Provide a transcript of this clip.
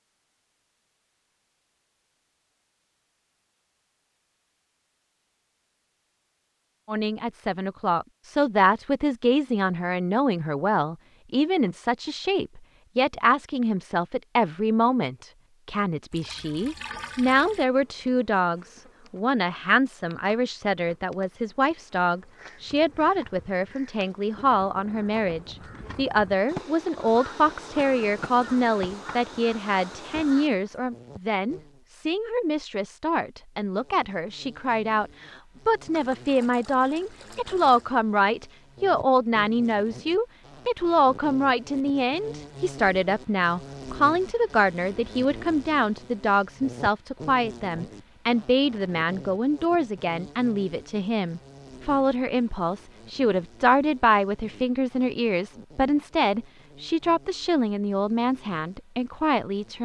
Morning at 7 o'clock, so that with his gazing on her and knowing her well, even in such a shape, yet asking himself at every moment, can it be she? Now there were 2 dogs, one a handsome Irish setter that was his wife's dog. She had brought it with her from Tangley Hall on her marriage. The other was an old fox terrier called Nellie that he had had 10 years or then. Seeing her mistress start and look at her, she cried out, "But never fear, my darling, it will all come right. Your old Nanny knows you. It will all come right in the end." He started up now, calling to the gardener that he would come down to the dogs himself to quiet them, and bade the man go indoors again and leave it to him. Followed her impulse, she would have darted by with her fingers in her ears, but instead, she dropped the shilling in the old man's hand and quietly turned